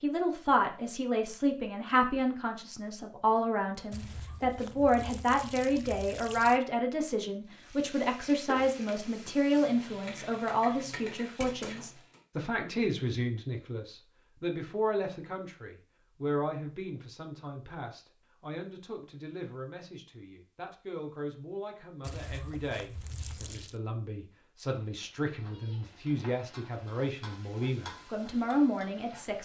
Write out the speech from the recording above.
He little thought, as he lay sleeping in happy unconsciousness of all around him, that the board had that very day arrived at a decision which would exercise the most material influence over all his future fortunes. "The fact is," resumed Nicholas, "that before I left the country, where I have been for some time past, I undertook to deliver a message to you." "That girl grows more like her mother every day," said Mr. Lumby, suddenly stricken with an enthusiastic admiration of Morleena. "Come tomorrow morning at 6